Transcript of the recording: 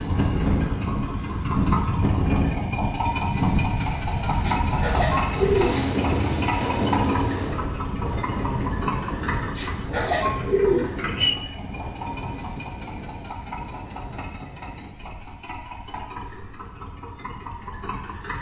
(no speech)